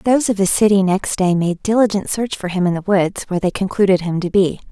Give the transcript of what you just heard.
Those of the city next day made diligent search for him in the woods where they concluded him to be.